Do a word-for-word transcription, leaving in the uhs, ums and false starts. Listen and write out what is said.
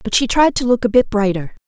but she tried to look a bit brighter.